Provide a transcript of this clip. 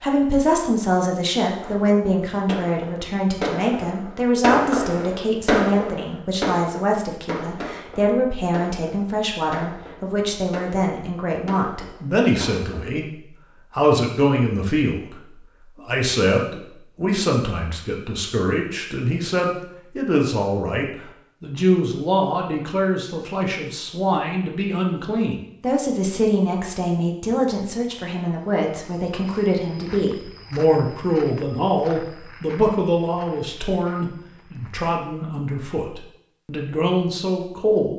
Having possessed themselves of the ship, the wind being contrary to return to Jamaica, they resolved to steer to Cape St. Anthony, which lies west of Cuba, there to repair and take in fresh water, of which they were then in great want. Then he said to me, "How's it going in the field?" I said, "We sometimes get discouraged," and he said, "It is all right. The Jews' law declares the flesh of swine to be unclean." Those of the city next day made diligent search for him in the woods, where they concluded him to be. More cruel than all, the book of the law was torn and trodden under foot. It had grown so cold